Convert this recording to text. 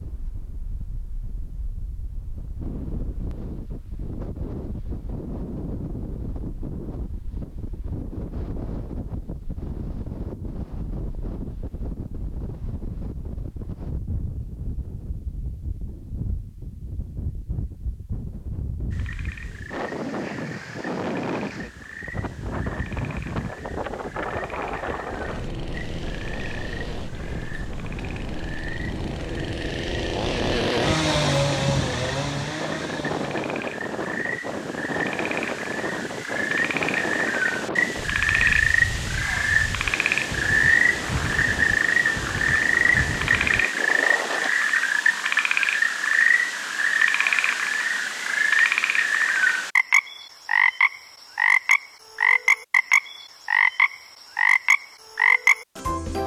(no speech)